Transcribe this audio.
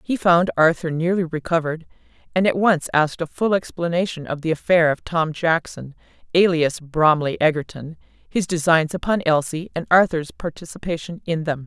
He found Arthur nearly recovered, and at once asked a full explanation of the affair of Tom Jackson, alias Bromley Egerton, his designs upon Elsie, and Arthur's participation in them.